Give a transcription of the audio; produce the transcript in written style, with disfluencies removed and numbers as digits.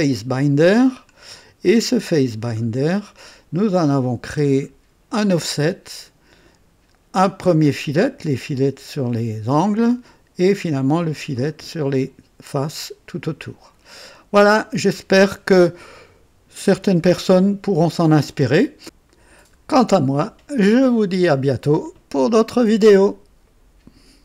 FaceBinder. Et ce FaceBinder, nous en avons créé un offset, un premier filet, les filets sur les angles, et finalement le filet sur les faces tout autour. Voilà, j'espère que certaines personnes pourront s'en inspirer. Quant à moi, je vous dis à bientôt pour d'autres vidéos.